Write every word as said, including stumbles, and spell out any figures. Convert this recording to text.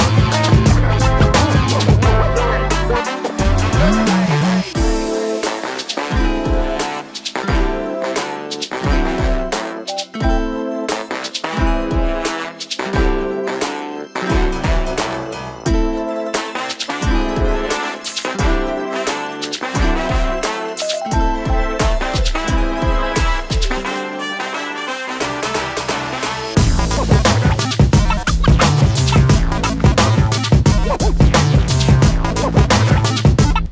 (no speech)